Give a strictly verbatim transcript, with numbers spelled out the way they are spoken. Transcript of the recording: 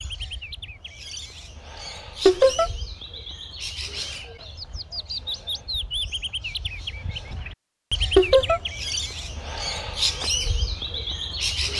(no speech)